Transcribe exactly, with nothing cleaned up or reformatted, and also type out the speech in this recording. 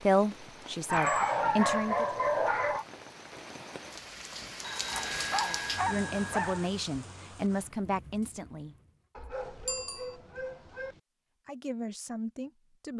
Phil, she said, entering the... You're in insubordination and must come back instantly. I give her something to